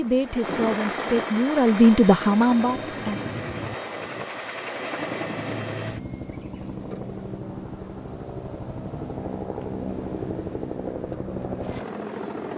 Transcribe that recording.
He bade his servants take Nur al-Din to the hammam bath and